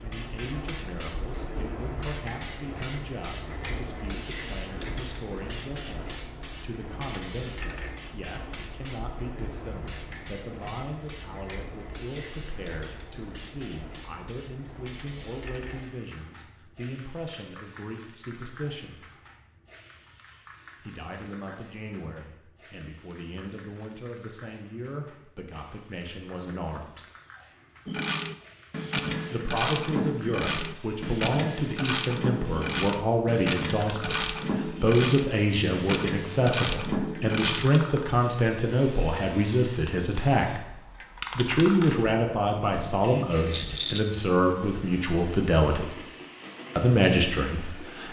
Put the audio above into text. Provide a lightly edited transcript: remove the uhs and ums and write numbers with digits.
In the age of miracles, it would perhaps be unjust to dispute the claim of historian Zosimus to the common benefit. Yet it cannot be dissembled that the mind of Alaric was ill prepared to receive, either in sleeping or waking visions, the impression of Greek superstition. He died in the month of January, and before the end of the winter of the same year, the Gothic nation was in arms. The provinces of Europe, which belonged to the Eastern Emperor, were already exhausted. Those of Asia were inaccessible, and the strength of Constantinople had resisted his attack. The treaty was ratified by solemn oaths and observed with mutual fidelity. The magistrate,